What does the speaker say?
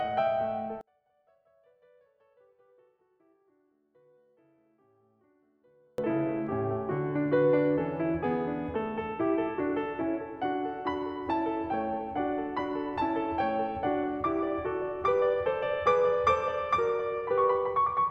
(no speech)